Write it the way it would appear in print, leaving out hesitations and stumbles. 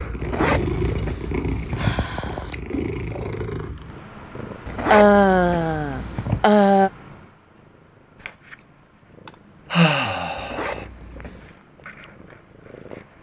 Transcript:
(no speech)